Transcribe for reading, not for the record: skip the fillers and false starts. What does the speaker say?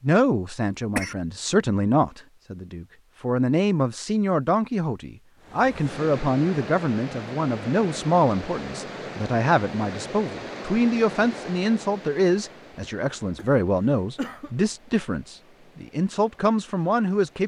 "No, Sancho, my friend, certainly not," said the Duke. "For in the name of Señor Don Quixote, I confer upon you the government of one of no small importance that I have at my disposal. Between the offense and the insult there is, as your Excellence very well knows, this difference. The insult comes from one who is capable